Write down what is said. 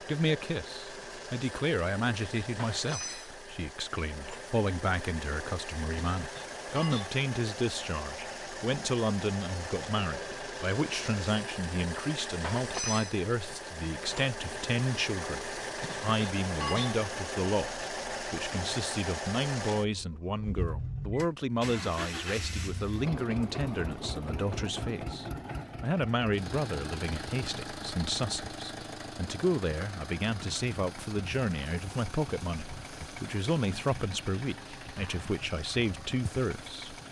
Give me a kiss. I declare I am agitated myself, she exclaimed, falling back into her customary manner. Gunn obtained his discharge, went to London and got married, by which transaction he increased and multiplied the earth to the extent of 10 children, I being the wind-up of the lot, which consisted of 9 boys and 1 girl. The worldly mother's eyes rested with a lingering tenderness on the daughter's face. I had a married brother living at Hastings in Sussex, and to go there I began to save up for the journey out of my pocket money, which was only 3d per week, out of which I saved 2/3.